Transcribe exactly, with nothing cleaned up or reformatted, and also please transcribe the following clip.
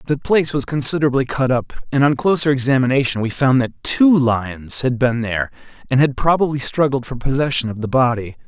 The place was considerably cut up, and on closer examination we found that two lions had been there and had probably struggled for possession of the body.